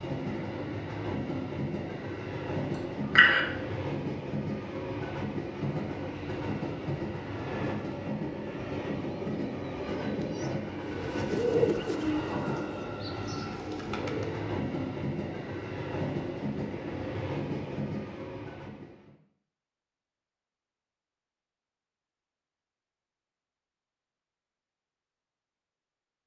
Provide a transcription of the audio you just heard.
(no speech)